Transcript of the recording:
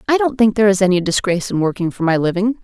I don't think there is any disgrace in working for my living.